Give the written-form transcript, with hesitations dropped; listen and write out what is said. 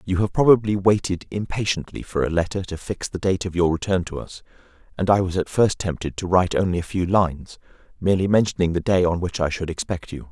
You have probably waited impatiently for a letter to fix the date of your return to us, and I was at first tempted to write only a few lines, merely mentioning the day on which I should expect you.